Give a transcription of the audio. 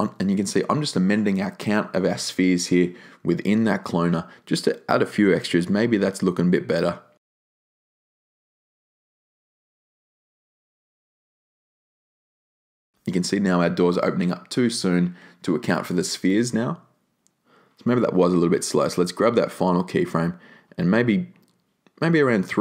and you can see I'm just amending our count of our spheres here within that cloner just to add a few extras. Maybe that's looking a bit better. You can see now our doors are opening up too soon to account for the spheres now. So maybe that was a little bit slow. So let's grab that final keyframe and maybe around 3